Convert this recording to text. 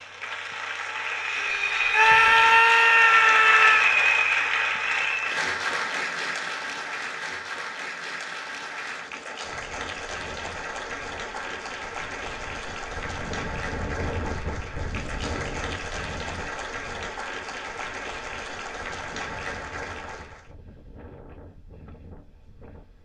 (no speech)